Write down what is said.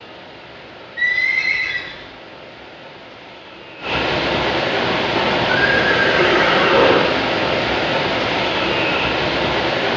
(no speech)